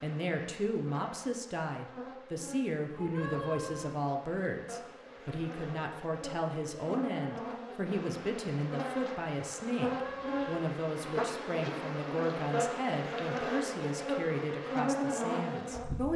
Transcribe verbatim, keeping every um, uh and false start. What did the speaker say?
And there, too, Mopsus died, the seer who knew the voices of all birds. But he could not foretell his own end, for he was bitten in the foot by a snake, one of those which sprang from the Gorgon's head when Perseus carried it across the sands.